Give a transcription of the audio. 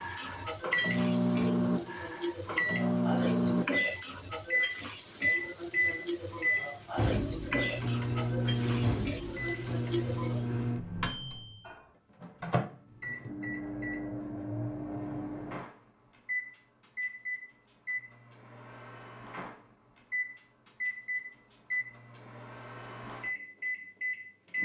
(no speech)